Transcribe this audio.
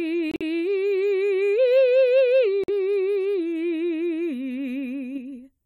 (no speech)